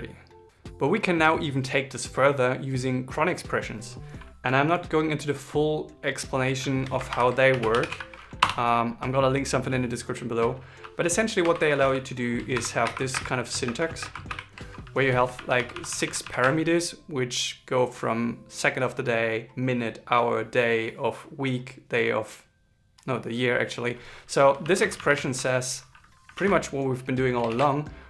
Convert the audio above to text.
But we can now even take this further using cron expressions. And I'm not going into the full explanation of how they work. I'm gonna link something in the description below. But essentially what they allow you to do is have this kind of syntax where you have like 6 parameters which go from second of the day, minute, hour, day of week, day of, no, the year actually. So this expression says pretty much what we've been doing all along,